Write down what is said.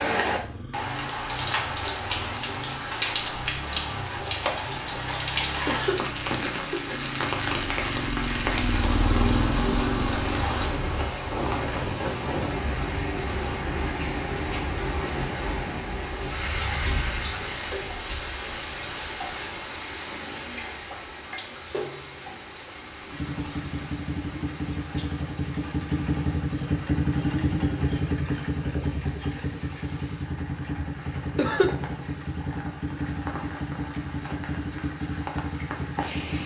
(no speech)